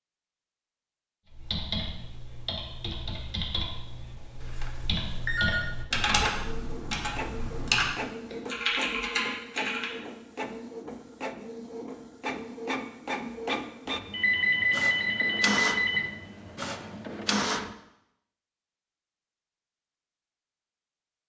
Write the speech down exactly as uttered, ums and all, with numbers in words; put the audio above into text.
(no speech)